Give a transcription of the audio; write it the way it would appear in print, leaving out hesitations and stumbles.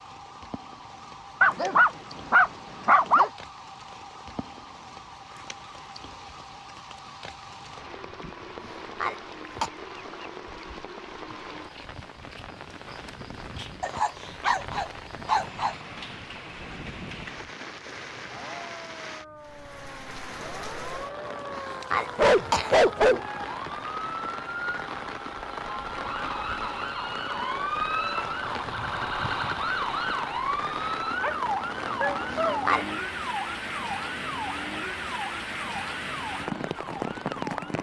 (no speech)